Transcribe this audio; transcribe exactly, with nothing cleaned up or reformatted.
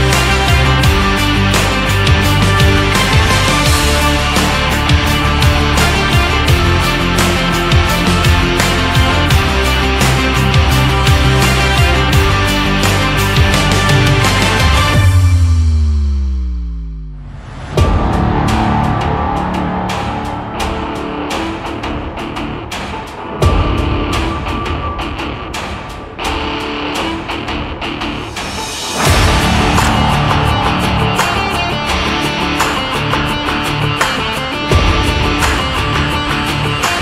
(no speech)